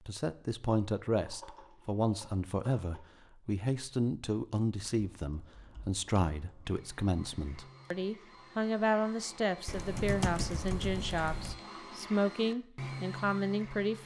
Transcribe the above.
To set this point at rest, for once and for ever, we hasten to undeceive them and stride to its commencement. Hung about on the steps of the beer houses and gin shops, smoking and commenting pretty